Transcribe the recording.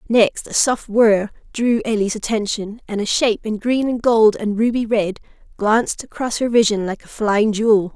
Next, a soft whir drew Ellie's attention, and a shape in green and gold and ruby red glanced across her vision like a flying jewel.